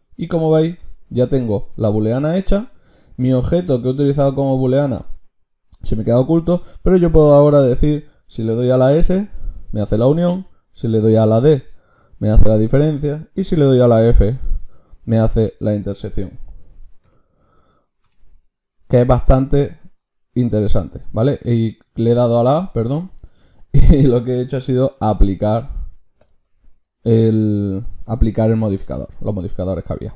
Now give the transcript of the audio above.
Y como veis, ya tengo la booleana hecha. Mi objeto que he utilizado como booleana se me queda oculto, pero yo puedo ahora decir, si le doy a la S, me hace la unión, si le doy a la D, me hace la diferencia, y si le doy a la F, me hace la intersección. Que es bastante interesante, ¿vale? Y le he dado a la A, perdón, y lo que he hecho ha sido aplicar el modificador, los modificadores que había.